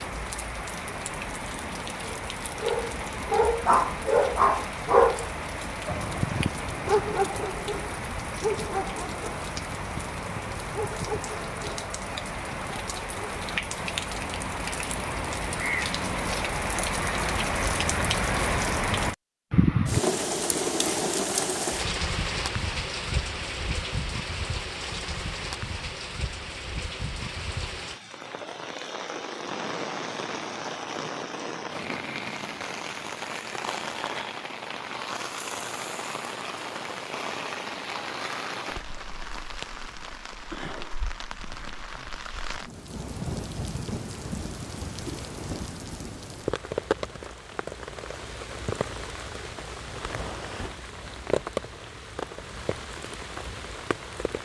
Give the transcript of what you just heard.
(no speech)